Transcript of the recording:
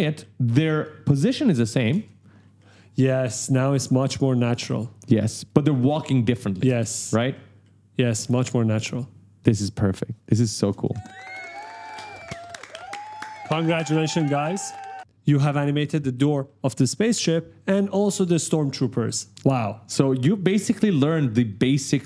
their position is the same. Yes, now it's much more natural. Yes, but they're walking differently. Yes. Right? Yes, much more natural. This is perfect. This is so cool. Congratulations, guys. You have animated the door of the spaceship and also the stormtroopers. Wow. So you basically learned the basics